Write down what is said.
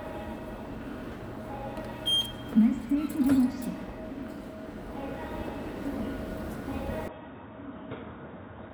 (no speech)